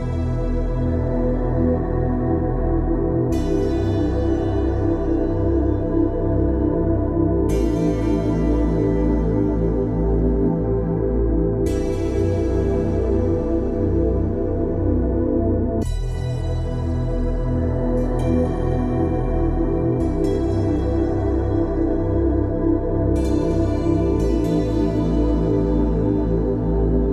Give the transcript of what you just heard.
(no speech)